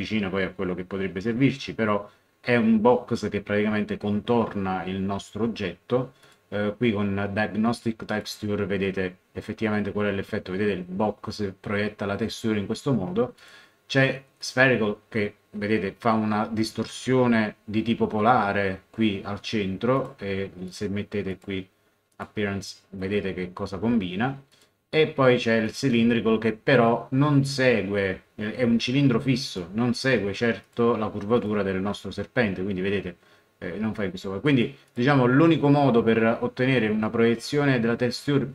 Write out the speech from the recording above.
vicina poi a quello che potrebbe servirci, però è un box che praticamente contorna il nostro oggetto. Qui con Diagnostic Texture vedete effettivamente qual è l'effetto, vedete il box proietta la texture in questo modo. C'è Spherical che vedete fa una distorsione di tipo polare qui al centro, e se mettete qui Appearance vedete che cosa combina. E poi c'è il Cylindrical che però non segue, è un cilindro fisso, non segue certo la curvatura del nostro serpente, quindi vedete non fa questo. Quindi diciamo l'unico modo per ottenere una proiezione della texture